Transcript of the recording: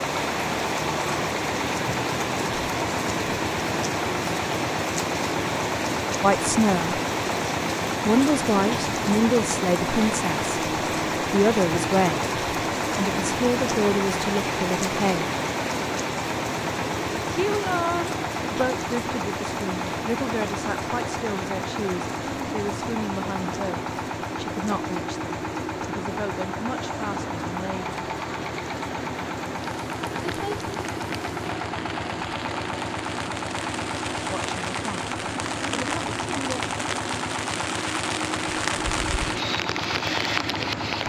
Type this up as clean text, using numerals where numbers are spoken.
White snow. One was white, and in this lay the princess. The other was grey, and it was here that Dora was to look for little Kay. Here we are! The boat drifted with the stream. Little Gerda sat quite still without shoes. They were swimming behind the boat. She could not reach them, because the boat went much faster than they did. Watching the clock.